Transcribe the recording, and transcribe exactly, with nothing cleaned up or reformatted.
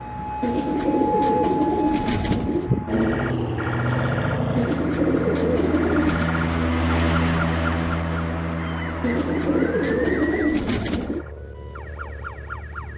(no speech)